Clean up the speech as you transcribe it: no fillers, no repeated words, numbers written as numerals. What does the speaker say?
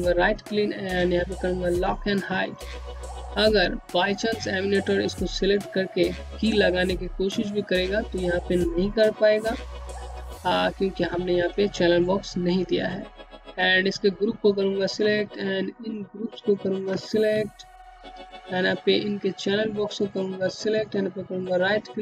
Right click and यहाँ पे करूँगा लॉक एंड हाइड। अगर बाई चांस एनिमेटर इसको सिलेक्ट करके की लगाने की कोशिश भी करेगा तो यहाँ पे नहीं कर पाएगा क्योंकि हमने यहाँ पे चैनल बॉक्स नहीं दिया है। एंड इसके ग्रुप को करूँगा सिलेक्ट एंड इन ग्रुप्स को करूँगा सिलेक्ट एंड यहाँ पे इनके चैनल बॉक्स को करूँगा सिलेक्ट एंड यहाँ पे करूँगा राइट